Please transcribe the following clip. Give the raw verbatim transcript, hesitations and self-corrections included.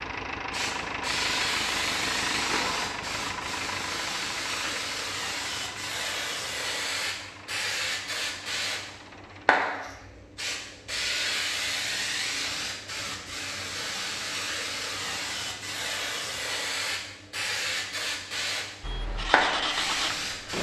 (no speech)